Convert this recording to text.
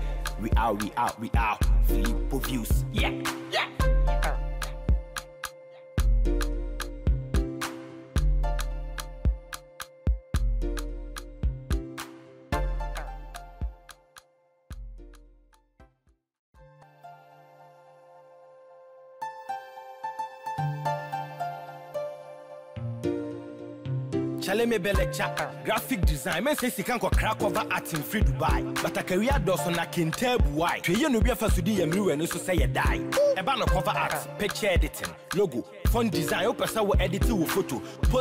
We are Filippo Views. Yeah. Chale me belecha graphic design men say sikan ko crack over art in free Dubai but a career does on a kintebu why twe no bia fasudi ya mriwe no so say ye die e ba no cover art picture editing logo font design o pesa wo edit wo photo